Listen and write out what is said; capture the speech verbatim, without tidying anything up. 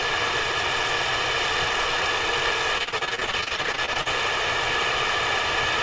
(no speech)